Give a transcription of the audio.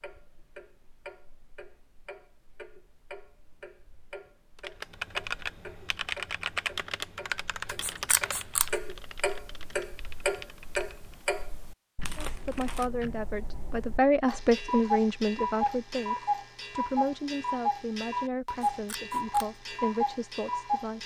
But my father endeavoured, by the very aspect and arrangement of outward things, to promote in himself the imaginary presence of the epoch in which his thoughts delight.